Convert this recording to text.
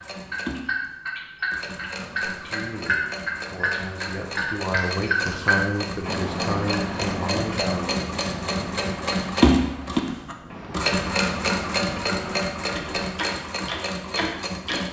Do I await the silence that it is time for my time?